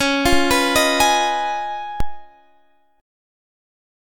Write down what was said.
(no speech)